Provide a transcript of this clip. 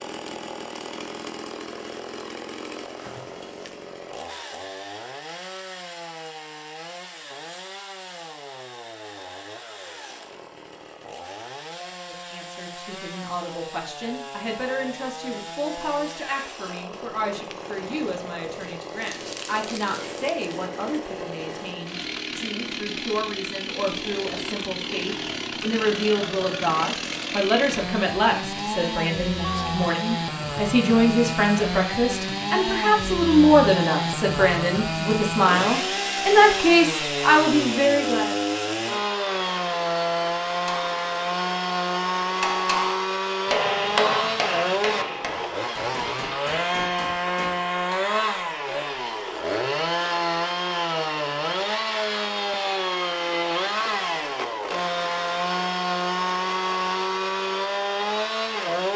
To his inaudible question, I had better entrust you with full powers to act for me, or I should prefer you as my attorney to grant. I cannot say what other people may attain to through pure reason or through a simple faith in the revealed will of God. My letters have come at last, said Brandon next morning, as he joined his friends at breakfast. And perhaps a little more than enough, said Brandon, with a smile. In that case, I will be very glad.